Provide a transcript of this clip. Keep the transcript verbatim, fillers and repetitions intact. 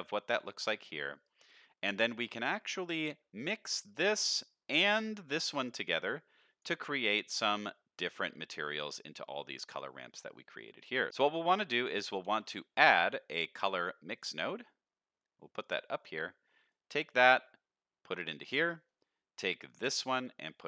of what that looks like here. And then we can actually mix this and this one together to create some different materials into all these color ramps that we created here. So what we'll want to do is we'll want to add a color mix node. We'll put that up here. Take that, put it into here. Take this one and put